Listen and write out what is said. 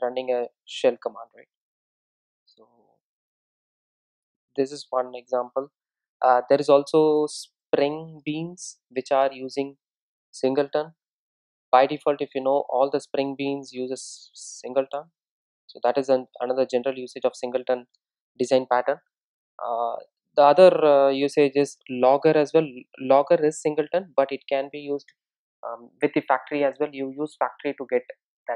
running a shell command, right? So this is one example. There is also Spring Beans, which are using singleton. By default, if you know, all the Spring Beans uses singleton. So that is another general usage of singleton design pattern. The other usage is Logger as well. Logger is singleton, but it can be used with the factory as well. You use factory to get